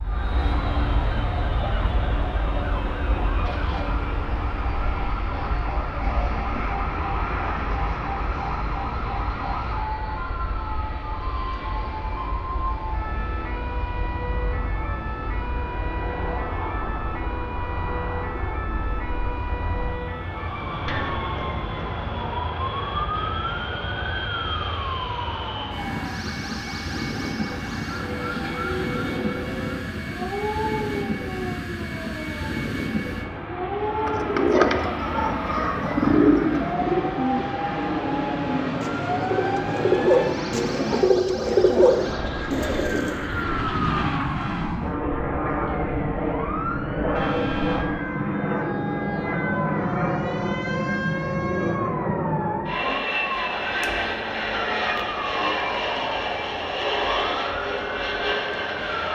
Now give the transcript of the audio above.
(no speech)